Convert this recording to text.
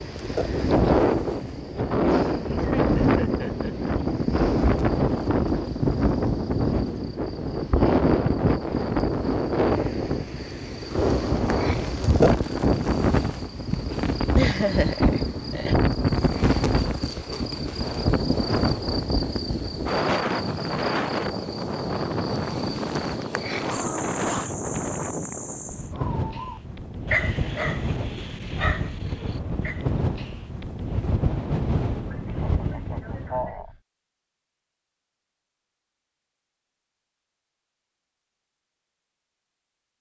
(no speech)